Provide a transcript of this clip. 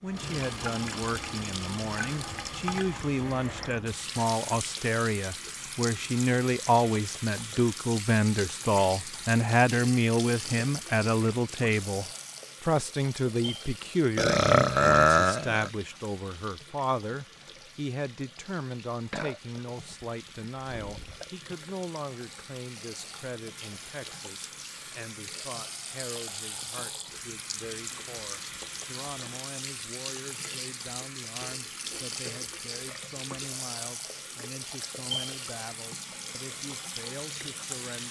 When she had done working in the morning, she usually lunched at a small osteria, where she nearly always met Duco van der Staal and had her meal with him at a little table. Trusting to the peculiar influence established over her father, he had determined on taking no slight denial. He could no longer claim this credit in Texas, and the thought harrowed his heart to its very core. Geronimo and his warriors laid down the arms that they had carried so many miles and into so many battles. But if you fail to surrender